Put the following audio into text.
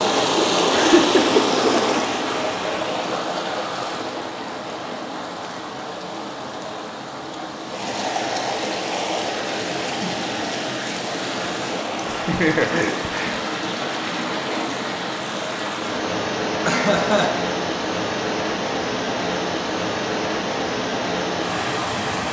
(no speech)